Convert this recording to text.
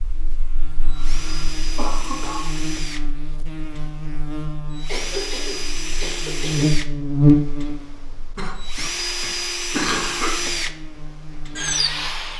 (no speech)